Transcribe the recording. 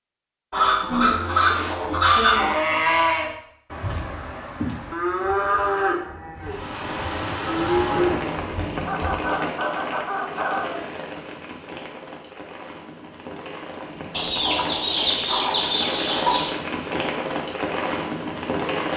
(no speech)